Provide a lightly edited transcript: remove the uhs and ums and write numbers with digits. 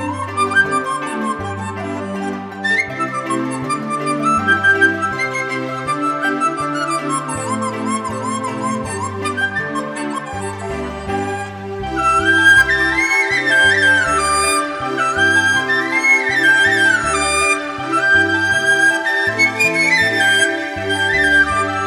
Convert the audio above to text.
(no speech)